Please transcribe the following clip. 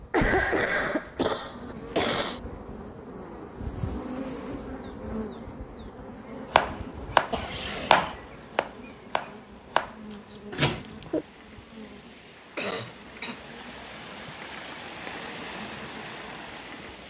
(no speech)